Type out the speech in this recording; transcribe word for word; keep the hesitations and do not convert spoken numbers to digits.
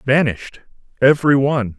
Vanished. Everyone.